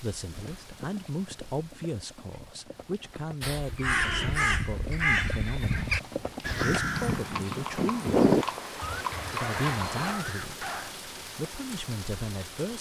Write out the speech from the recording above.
The simplest and most obvious cause which can there be assigned for any phenomenon is probably the true one. But I do not argue. The punishment of an adverse